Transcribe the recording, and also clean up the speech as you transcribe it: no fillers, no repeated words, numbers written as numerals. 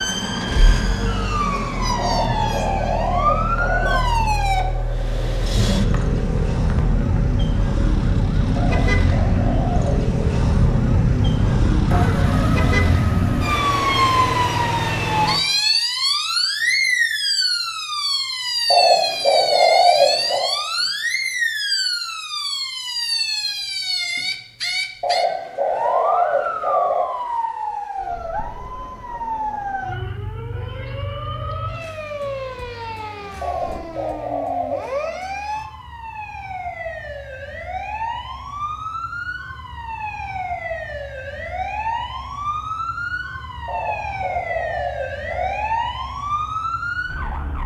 (no speech)